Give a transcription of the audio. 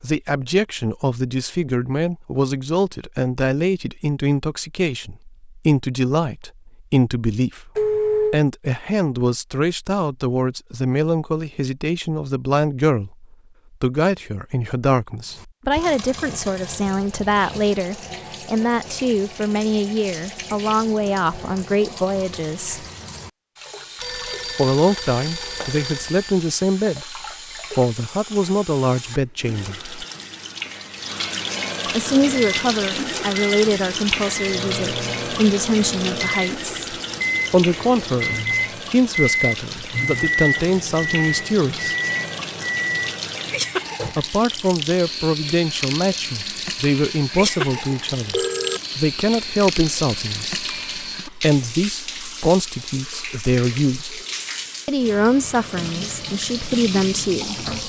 The abjection of the disfigured man was exalted and dilated into intoxication, into delight, into belief. And a hand was stretched out towards the melancholy hesitation of the blind girl, to guide her in her darkness. But I had a different sort of sailing to that later, and that too for many a year, a long way off on great voyages. For a long time they had slept in the same bed, for the hut was not a large bedchamber. As soon as we recovered, I related our compulsory visit in detention at the Heights. On the contrary, hints were scattered that it contained something mysterious. Apart from their providential matching, they were impossible to each other. They cannot help insulting us, and this constitutes their youth. Pity your own sufferings, and she pitied them too.